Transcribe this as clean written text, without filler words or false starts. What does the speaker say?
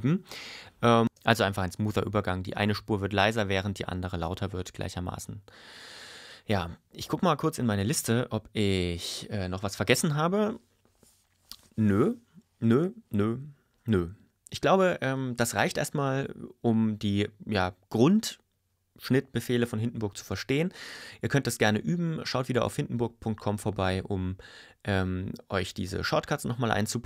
piepen. Also einfach ein smoother Übergang. Die eine Spur wird leiser, während die andere lauter wird gleichermaßen. Ja, ich gucke mal kurz in meine Liste, ob ich noch was vergessen habe. Nö. Ich glaube, das reicht erstmal, um die Grundschnittbefehle von Hindenburg zu verstehen. Ihr könnt das gerne üben. Schaut wieder auf hindenburg.com vorbei, um euch diese Shortcuts nochmal einzubauen.